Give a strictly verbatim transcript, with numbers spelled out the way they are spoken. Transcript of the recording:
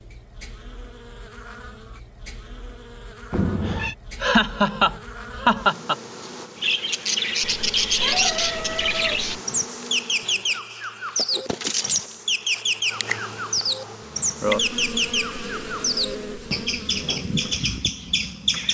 Bro,